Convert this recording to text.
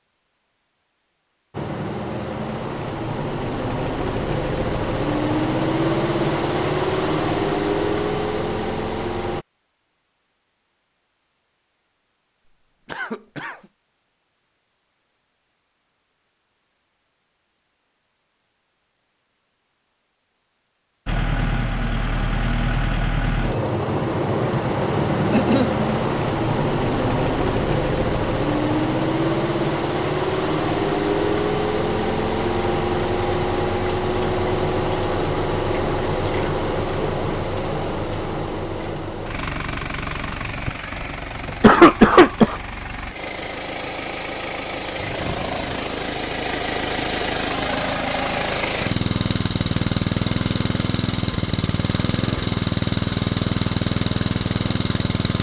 (no speech)